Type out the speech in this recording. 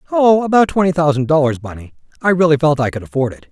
Oh, about $20,000, Bunny. I really felt I could afford it.